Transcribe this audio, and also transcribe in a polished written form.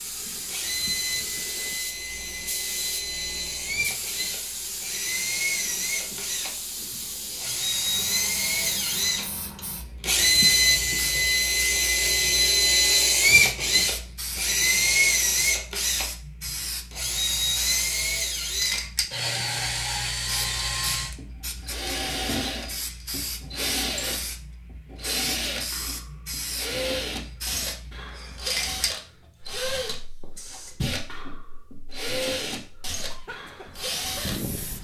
(no speech)